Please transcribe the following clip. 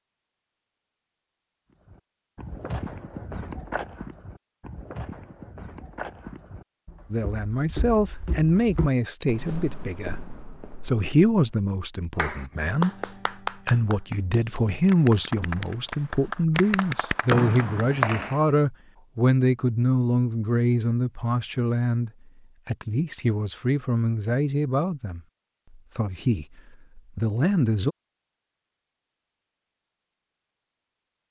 They'll land myself and make my estate a bit bigger. So he was the most important man, and what you did for him was your most important business. Though he grudged the father when they could no longer graze on the pasture land, at least he was free from anxiety about them. Thought he, the land is